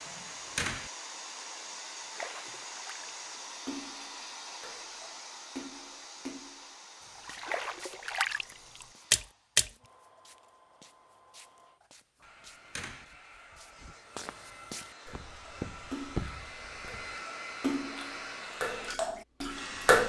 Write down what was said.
(no speech)